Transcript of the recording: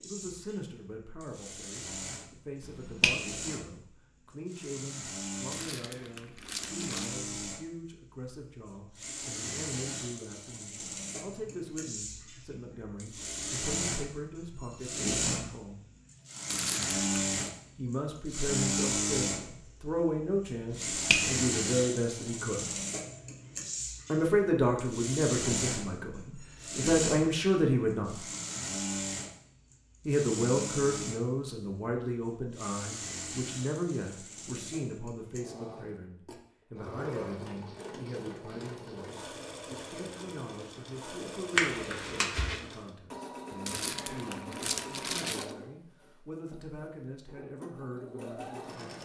It was a sinister but powerful face, the face of a debauched hero, clean-shaven, lovely eyebrow, keen eyes, huge, aggressive jaw, and an animal blue afternoon. "I'll take this with me," said Montgomery. He put the paper into his pocket and went home. He must prepare himself to throw away no chance and do the very best that he could. "I'm afraid the doctor would never consent to my going. In fact, I am sure that he would not." He had the well-curved nose and the widely opened eye, which never yet were seen upon the face of a craven, and behind everything he had the driving force, which came to the knowledge that his whole career was a contest, whether the tobacconist had ever heard of the